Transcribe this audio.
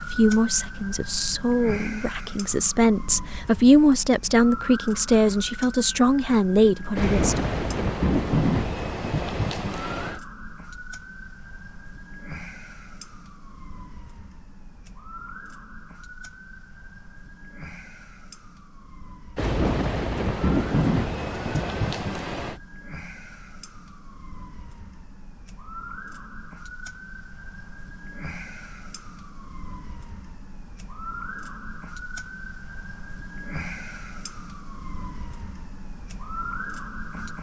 A few more seconds of soul-racking suspense. A few more steps down the creaking stairs, and she felt a strong hand laid upon her wrist.